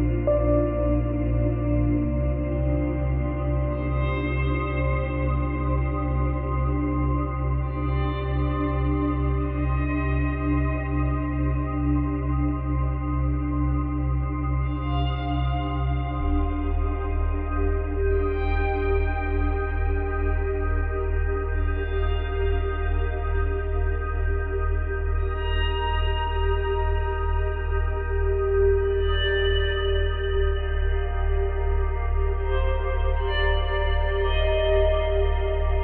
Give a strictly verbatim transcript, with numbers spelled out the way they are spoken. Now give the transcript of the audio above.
(no speech)